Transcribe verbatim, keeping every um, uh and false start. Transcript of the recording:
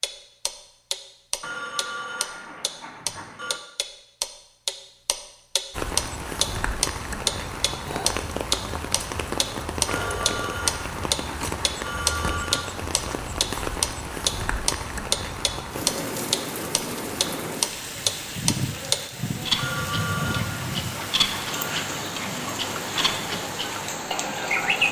(no speech)